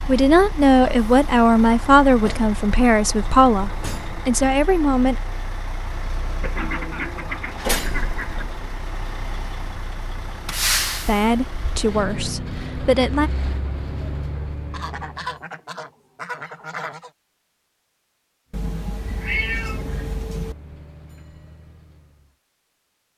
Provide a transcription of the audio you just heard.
We did not know at what hour my father would come from Paris with Paula, and so every moment bad to worse. But at last